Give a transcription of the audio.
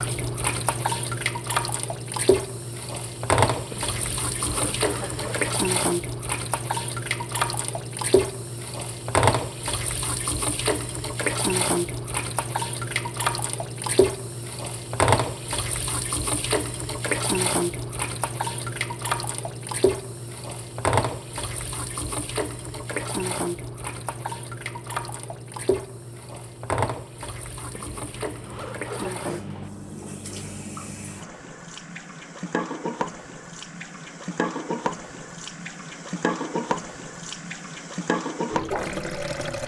(no speech)